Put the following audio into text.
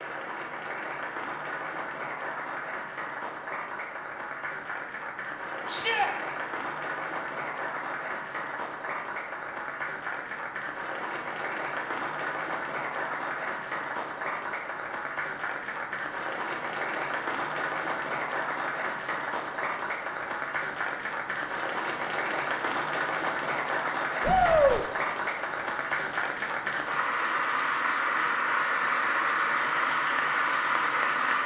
Shit!